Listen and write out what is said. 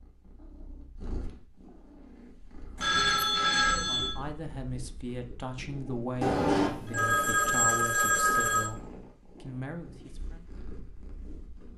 On either hemisphere, touching the way beneath the towers of Seville. Can marry with his friend.